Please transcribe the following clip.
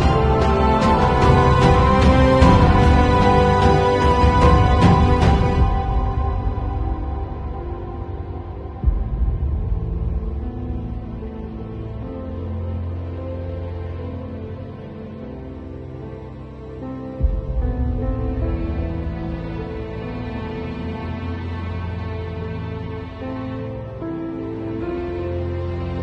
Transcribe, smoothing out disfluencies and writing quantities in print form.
(no speech)